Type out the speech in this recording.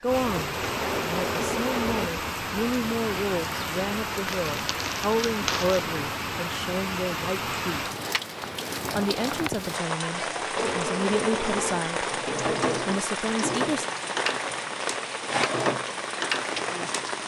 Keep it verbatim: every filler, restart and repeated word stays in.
Go on!" And at the same moment, many more wolves ran up the hill, howling horribly and showing their white teeth. On the entrance of the gentleman, it was immediately put aside, and Mister Thorne's eager